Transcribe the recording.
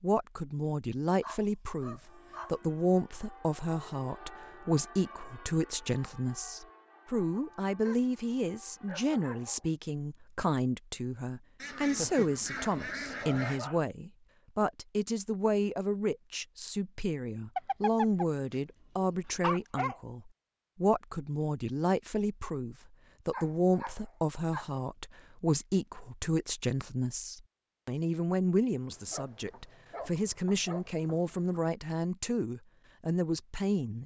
What could more delightfully prove that the warmth of her heart was equal to its gentleness? True, I believe he is, generally speaking, kind to her, and so is Sir Thomas, in his way. But it is the way of a rich, superior, long-worded, arbitrary uncle. What could more delightfully prove that the warmth of her heart was equal to its gentleness? Even when William was the subject, for his commission came all from the right hand too, and there was pain